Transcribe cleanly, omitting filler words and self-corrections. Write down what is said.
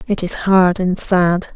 It is hard and sad.